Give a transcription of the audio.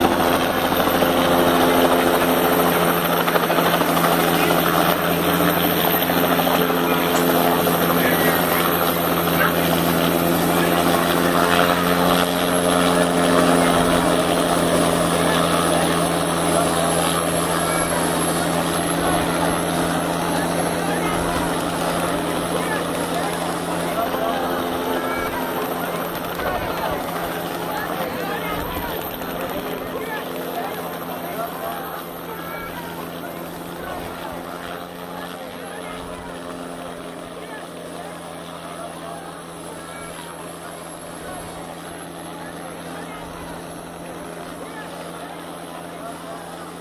(no speech)